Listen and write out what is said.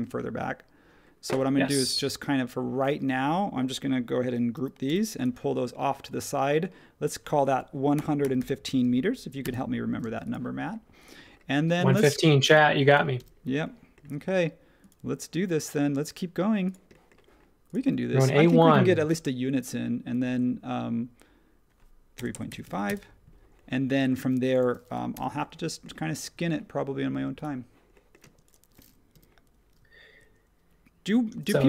further back. So what I'm going to do is just kind of for right now, I'm just going to go ahead and group these and pull those off to the side. Let's call that 115 meters. If you could help me remember that number, Matt. And then 115 chat, you got me. Yep. Okay. Let's do this then. Let's keep going. We can do this. I think we can get at least the units in, and then 3.25. And then from there, I'll have to just kind of skin it probably on my own time. Do people